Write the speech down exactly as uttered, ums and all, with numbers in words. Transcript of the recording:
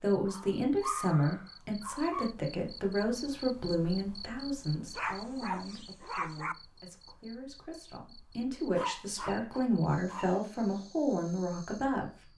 Though it was the end of summer, inside the thicket the roses were blooming in thousands all around a pool as clear as crystal, into which the sparkling water fell from a hole in the rock above.